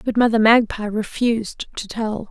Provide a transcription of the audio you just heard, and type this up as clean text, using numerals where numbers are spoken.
But Mother Magpie refused to tell.